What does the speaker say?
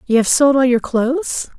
You have sold all your clothes?